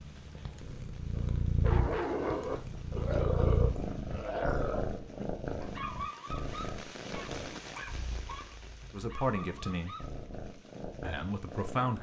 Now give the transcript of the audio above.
It was a parting gift to me, and with a profound